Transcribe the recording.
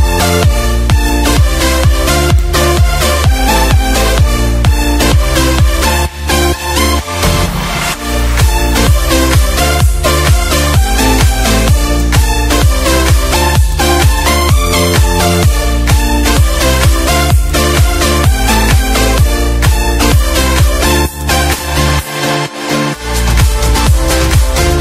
(no speech)